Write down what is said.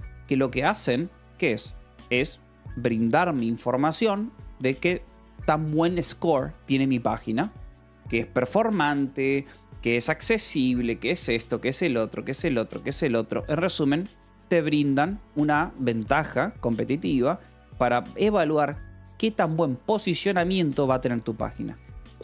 que lo que hacen, ¿qué es? Es brindarme información de qué tan buen score tiene mi página, que es performante, que es accesible, que es esto, que es el otro, que es el otro, que es el otro. En resumen, te brindan una ventaja competitiva para evaluar qué tan buen posicionamiento va a tener tu página.